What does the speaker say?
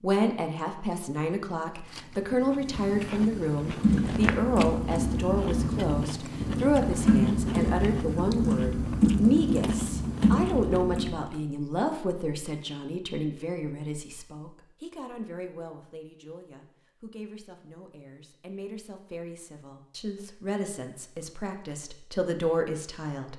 When, at 9:30 o'clock, the colonel retired from the room, the Earl, as the door was closed, threw up his hands and uttered the one word, "Negus." "I don't know much about being in love with her," said Johnny, turning very red as he spoke. He got on very well with Lady Julia, who gave herself no airs and made herself very civil. Reticence is practiced till the door is tiled.